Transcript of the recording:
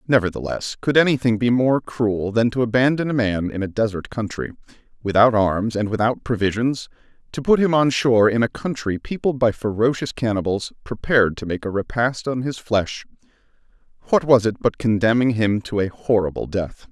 Nevertheless, could anything be more cruel than to abandon a man in a desert country, without arms and without provisions, to put him on shore in a country peopled by ferocious cannibals, prepared to make a repast on his flesh? What was it but condemning him to a horrible death?